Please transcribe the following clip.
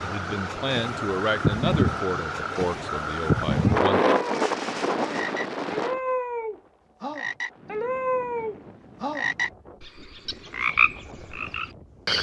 It had been planned to erect another fort at the forks of the Ohio.